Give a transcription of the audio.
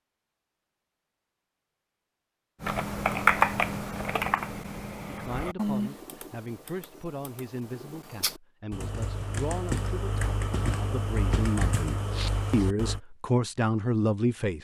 Climbed upon it, having first put on his invisible cap, and was thus drawn up to the top of the brazen mountain. Tears coursed down her lovely face.